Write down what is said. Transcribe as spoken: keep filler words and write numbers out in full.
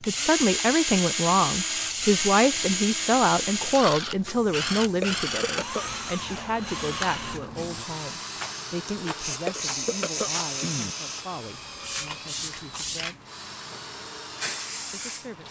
But suddenly everything went wrong. His wife and he fell out and quarreled until there was no living together, and she had to go back to her old home. Vacantly possessed of the evil eye of Folly. May I try to refuse the bread? There's a servant